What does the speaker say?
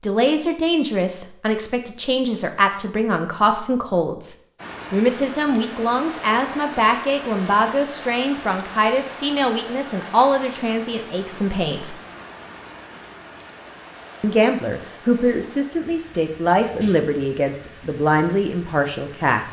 Delays are dangerous. Unexpected changes are apt to bring on coughs and colds. Rheumatism, weak lungs, asthma, backache, lumbago, strains, bronchitis, female weakness, and all other transient aches and pains. Gambler who persistently staked life and liberty against the blindly impartial cast.